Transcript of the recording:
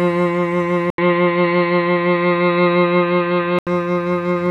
(no speech)